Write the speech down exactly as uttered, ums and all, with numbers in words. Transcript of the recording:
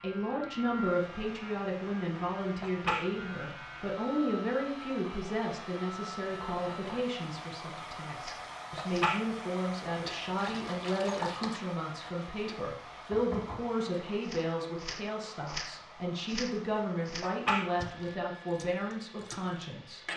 A large number of patriotic women volunteered to aid her, but only a very few possessed the necessary qualifications for such tasks. Made uniforms out of shoddy and leather accoutrements from paper, filled the cores of hay bales with tailstocks, and cheated the government right and left without forbearance or conscience.